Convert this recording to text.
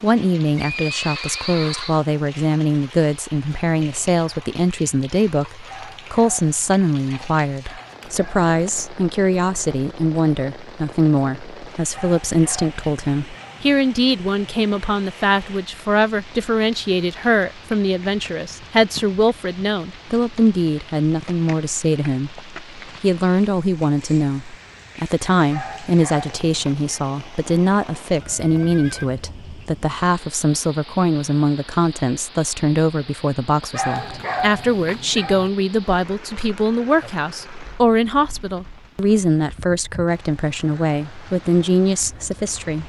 One evening after the shop was closed, while they were examining the goods and comparing the sales with the entries in the daybook, Coulson suddenly inquired. Surprise and curiosity and wonder, nothing more, as Philip's instinct told him. Here indeed one came upon the fact which forever differentiated her from the adventuress, had Sir Wilfrid known. Philip indeed had nothing more to say to him. He had learned all he wanted to know. At the time, in his agitation he saw, but did not affix any meaning to it, that the half of some silver coin was among the contents thus turned over before the box was locked. Afterwards she'd go and read the Bible to people in the workhouse, or in hospital. Reason that first correct impression away, with ingenious sophistry.